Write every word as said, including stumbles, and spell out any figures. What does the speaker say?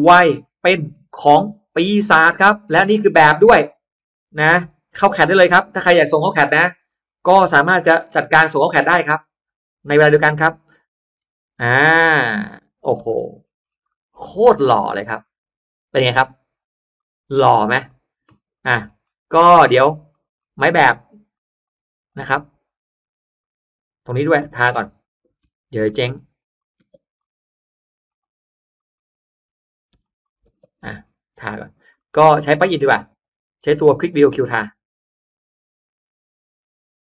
วัยเป็นของปีศาจครับและนี่คือแบบด้วยนะเข้าแคทได้เลยครับถ้าใครอยากส่งเข้าแคทนะก็สามารถจะจัดการส่งเข้าแคทได้ครับในเวลาเดียวกันครับอ่าโอ้โหโคตรหล่อเลยครับเป็นไงครับหล่อไหมอ่ะก็เดี๋ยวไม้แบบนะครับตรงนี้ด้วยทาก่อนเดี๋ยวเจ๊งอ่ะทาก่อนก็ใช้ป้ายอินดีกว่าใช้ตัว Quick View คิวทา